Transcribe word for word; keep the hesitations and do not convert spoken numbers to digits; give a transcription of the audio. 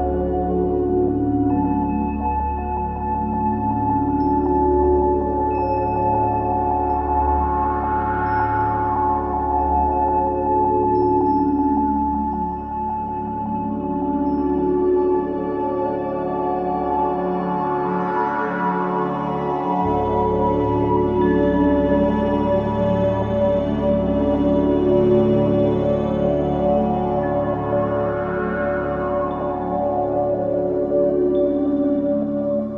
(no speech)